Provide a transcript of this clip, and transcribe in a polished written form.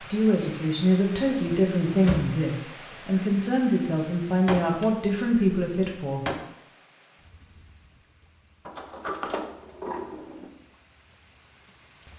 Due education is a totally different thing from this, and concerns itself in finding out what different people are fit for.